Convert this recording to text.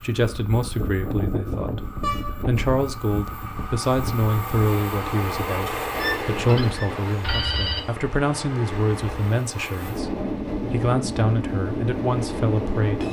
She jested most agreeably, they thought, and Charles Gould, besides knowing thoroughly what he was about, had shown himself a real hustler. After pronouncing these words with immense assurance, he glanced down at her and at once fell a prey to